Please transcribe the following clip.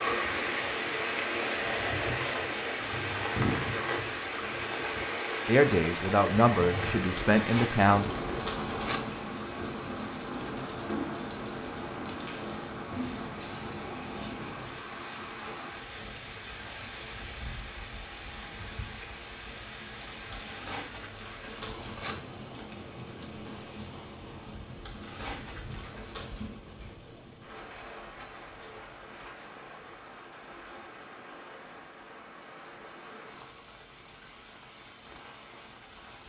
Their days without number should be spent in the town.